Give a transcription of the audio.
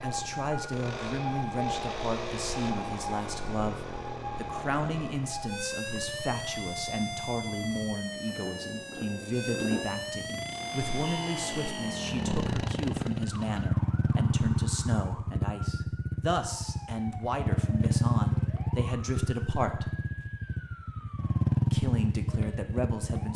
As Trysdale grimly wrenched apart the seam of his last glove, the crowning instance of his fatuous and tardily mourned egoism came vividly back to him. With womanly swiftness, she took her cue from his manner and turned to snow and ice. Thus, and wider from this on, they had drifted apart. Killing declared that rebels had been